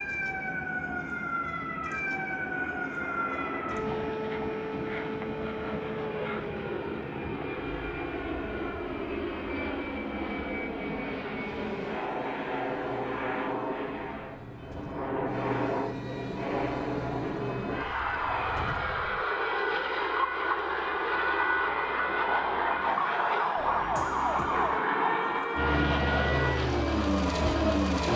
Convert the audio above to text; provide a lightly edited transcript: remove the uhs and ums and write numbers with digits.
(no speech)